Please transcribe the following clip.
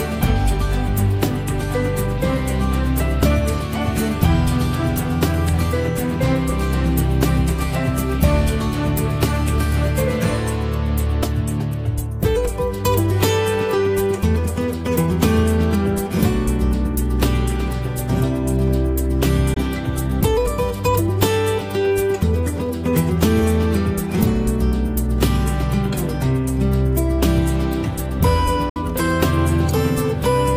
(no speech)